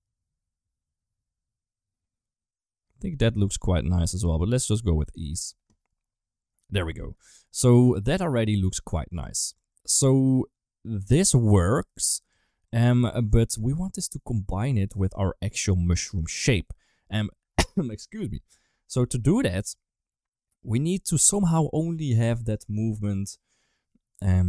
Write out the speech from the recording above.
I think that looks quite nice as well, but let's just go with ease. There we go. So that already looks quite nice. So this works, but we want this to combine it with our actual mushroom shape. Excuse me. So to do that, we need to somehow only have that movement